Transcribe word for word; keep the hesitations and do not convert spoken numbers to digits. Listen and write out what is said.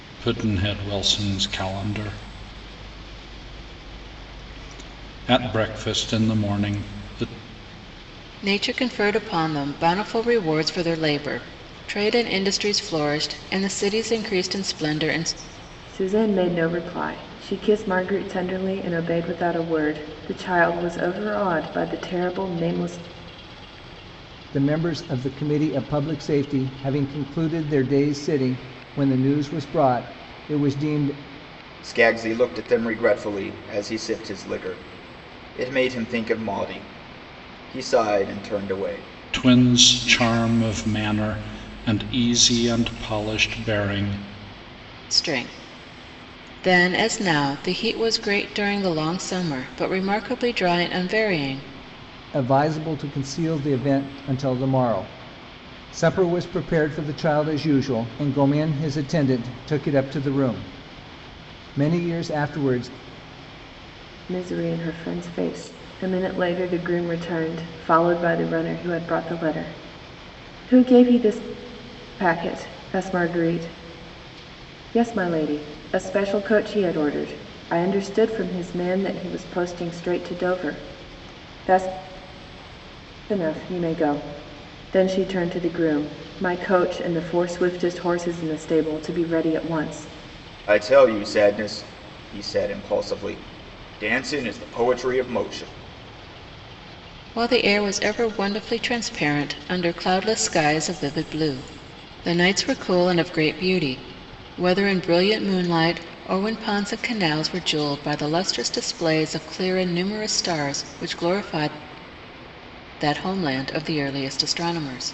Pudd'nhead Wilson's Calendar. At breakfast in the morning, the nature conferred upon them bountiful rewards for their labor. Trade and industries flourished, and the cities increased in splendor. And Suzanne made no reply. She kissed Marguerite tenderly and obeyed without a word. The child was overawed by the terrible, nameless... The members of the Committee of Public Safety, having concluded their day's sitting, when the news was brought, it was deemed... Skaggsy looked at them regretfully as he sipped his liquor. It made him think of Maudie. He sighed and turned away. Twins' charm of manner and easy and polished bearing. Strength. Then, as now, the heat was great during the long summer, but remarkably dry and unvarying. Advisable to conceal the event until the morrow. Supper was prepared for the child as usual, and Gomin, his attendant, took it up to the room. Many years afterwards, misery in her friend's face. A minute later the groom returned, followed by the runner who had brought the letter. "Who gave you this packet?" asked Marguerite. "Yes, my lady. A special coach he had ordered. I understood from his man that he was posting straight to Dover." "That's enough. You may go." Then she turned to the groom. "My coach and the four swiftest horses in the stable to be ready at once." "I tell you, Sadness," he said impulsively, "dancing is the poetry of motion." While the air was ever wonderfully transparent, under cloudless skies of vivid blue. The nights were cool and of great beauty, whether in brilliant moonlight, or when ponds and canals were jeweled by the lustrous displays of clear and numerous stars which glorified that homeland of the earliest astronomers.